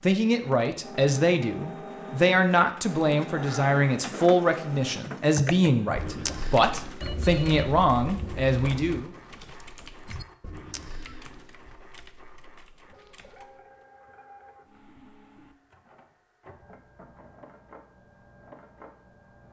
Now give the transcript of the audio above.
thinking it right as they do, they are not to blame for desiring its full recognition as being right, but thinking it wrong as we do.